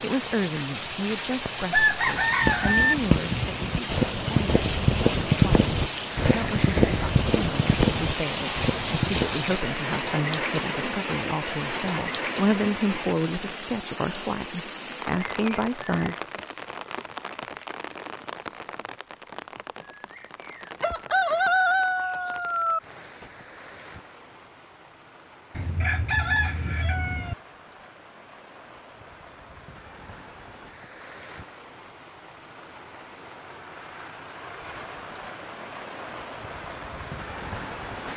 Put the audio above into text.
It was Irving. He had just breakfasted, and leaning over to take a peep at the fire, he inquired, not wishing to talk plainly, if he failed, and secretly hoping to have some less little discovery all to ourselves. One of them came forward with a sketch of our flag, asking by signs,